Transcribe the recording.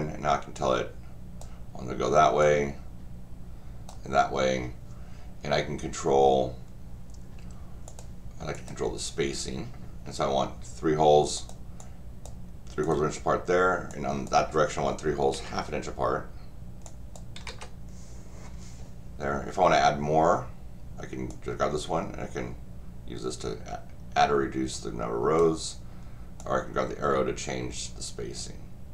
now I can tell it I'm going to go that way, and I can control. I like to control the spacing, and so I want 3 holes 3/4 of an inch apart there, and on that direction I want 3 holes 1/2 inch apart. There. If I want to add more, I can just grab this one and I can use this to add or reduce the number of rows, or I can grab the arrow to change the spacing.